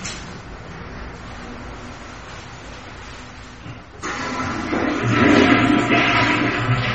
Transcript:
(no speech)